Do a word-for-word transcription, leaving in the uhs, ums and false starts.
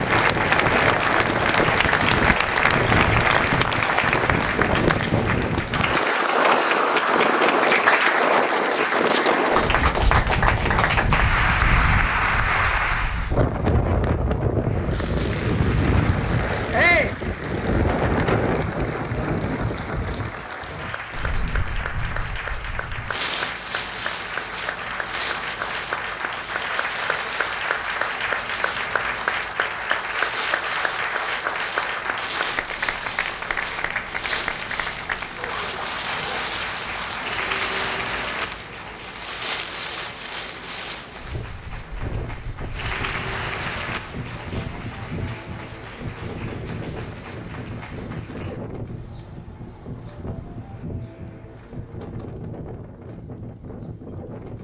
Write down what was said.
(no speech)